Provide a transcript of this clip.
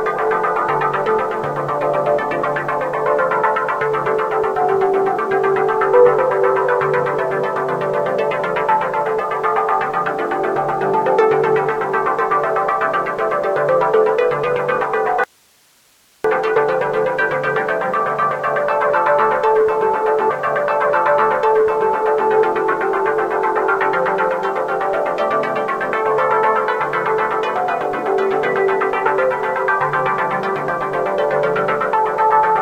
(no speech)